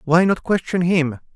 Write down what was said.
Why not question him?